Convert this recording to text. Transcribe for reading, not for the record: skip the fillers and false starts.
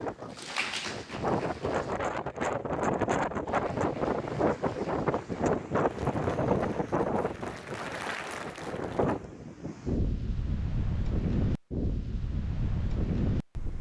(no speech)